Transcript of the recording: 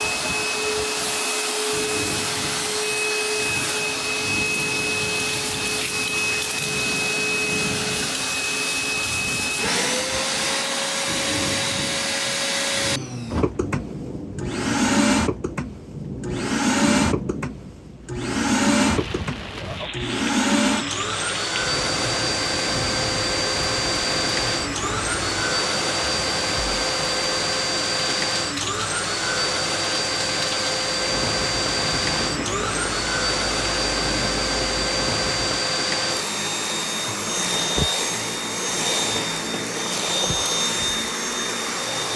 (no speech)